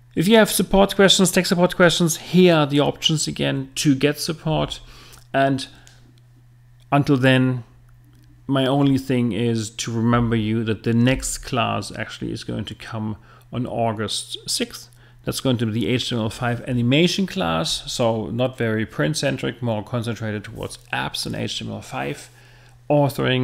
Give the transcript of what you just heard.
If you have support questions, tech support questions, here are the options again to get support. And until then, my only thing is to remember you that the next class actually is going to come on August 6th. That's going to be the HTML5 animation class. So not very print-centric, more concentrated towards apps and HTML5 authoring.